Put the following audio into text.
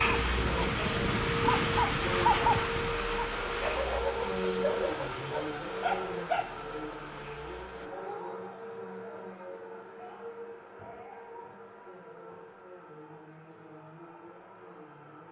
(no speech)